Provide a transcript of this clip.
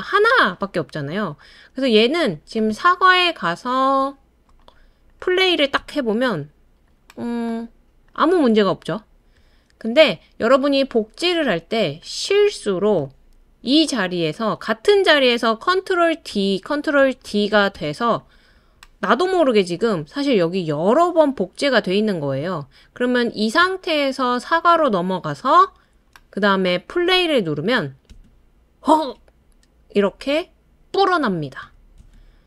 하나밖에 없잖아요. 그래서 얘는 지금 사과에 가서 플레이를 딱 해보면 아무 문제가 없죠. 근데 여러분이 복제를 할 때 실수로 이 자리에서 같은 자리에서 컨트롤 D가 돼서 나도 모르게 지금 사실 여기 여러 번 복제가 돼 있는 거예요. 그러면 이 상태에서 사과로 넘어가서 그 다음에 플레이를 누르면 이렇게 불어납니다.